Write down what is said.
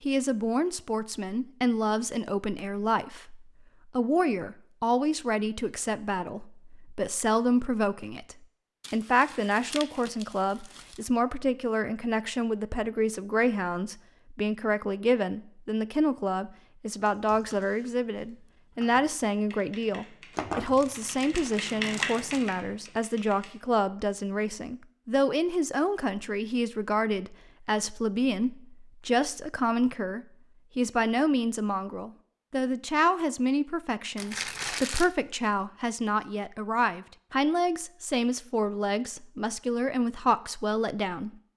He is a born sportsman and loves an open-air life. A warrior, always ready to accept battle, but seldom provoking it. In fact, the National Coursing Club is more particular in connection with the pedigrees of greyhounds being correctly given than the Kennel Club is about dogs that are exhibited, and that is saying a great deal. It holds the same position in coursing matters as the Jockey Club does in racing. Though in his own country he is regarded as plebeian, just a common cur, he is by no means a mongrel. Though the Chow has many perfections, the perfect Chow has not yet arrived. Hind legs, same as forward legs, muscular and with hocks well let down.